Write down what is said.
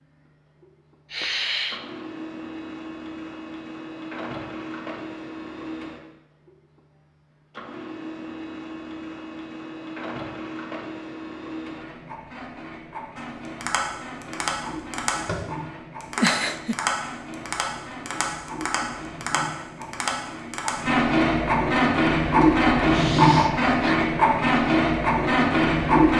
(no speech)